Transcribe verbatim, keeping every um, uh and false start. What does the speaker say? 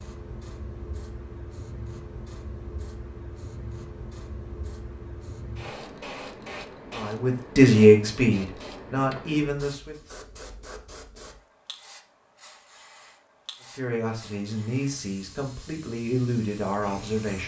Uh, with dizzying speed. Not even the swift curiosities in these seas completely eluded our observation.